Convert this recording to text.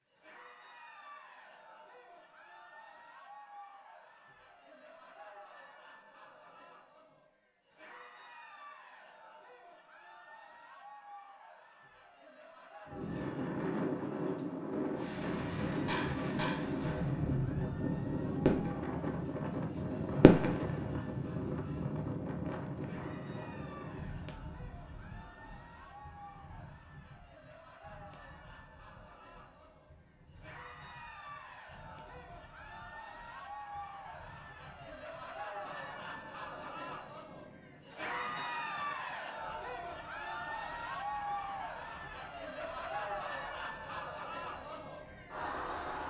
(no speech)